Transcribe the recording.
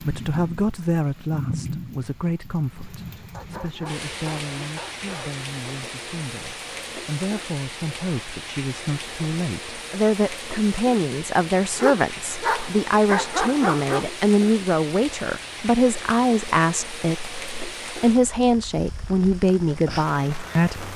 But to have got there at last was a great comfort, especially as there were still burning Rose's windows, and therefore some hope that she was not too late. They're the companions of their servants, the Irish chambermaid and the Negro waiter. But his eyes asked it, and his hand shake when he bade me goodbye. At